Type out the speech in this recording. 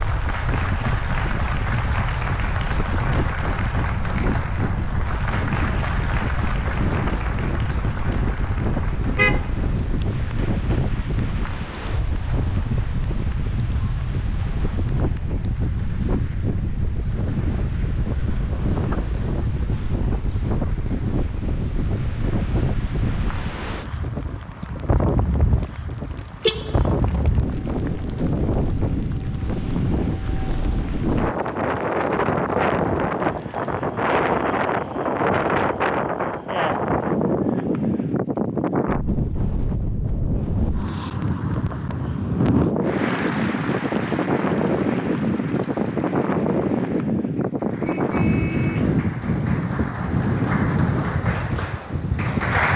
(no speech)